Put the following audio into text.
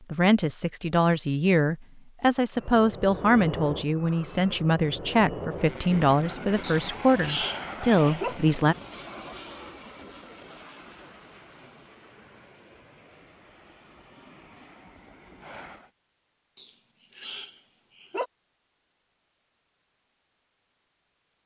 The rent is $60 a year, as I suppose Bill Harmon told you when he sent your mother's check for $15 for the first quarter. Still, these